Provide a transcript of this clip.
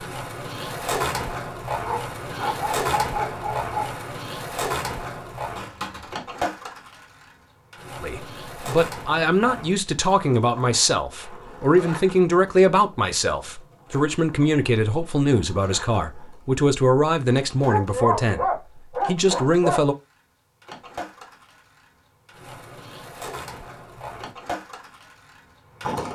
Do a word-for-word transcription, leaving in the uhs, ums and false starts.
But I, I'm not used to talking about myself, or even thinking directly about myself. The Richmond communicated hopeful news about his car, which was to arrive the next morning before ten. He'd just ring the fellow...